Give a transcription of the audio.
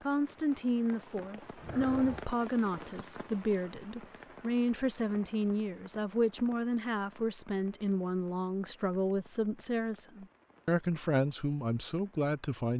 Constantine IV, known as Pogonatus the Bearded, reigned for 17 years, of which more than half were spent in one long struggle with the Saracen. American friends, whom I'm so glad to find